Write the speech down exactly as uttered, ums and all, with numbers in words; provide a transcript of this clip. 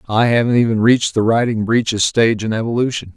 I haven't even reached the riding breeches stage in evolution.